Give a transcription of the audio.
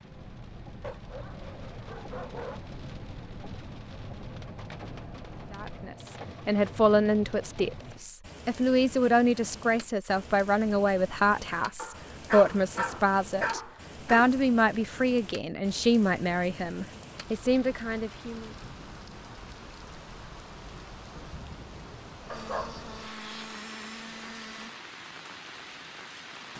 and had fallen into its depths. If Louisa would only disgrace herself by running away with Harthouse, thought Mrs. Sparsit, Bounderby might be free again, and she might marry him. He seemed a kind of human.